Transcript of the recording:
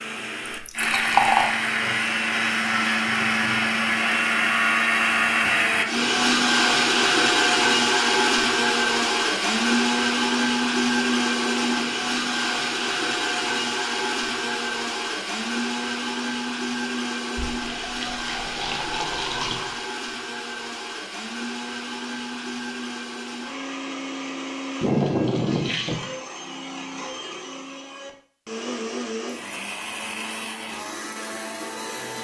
(no speech)